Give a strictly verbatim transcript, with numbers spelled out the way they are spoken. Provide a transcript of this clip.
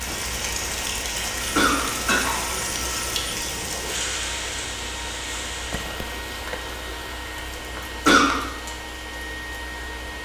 (no speech)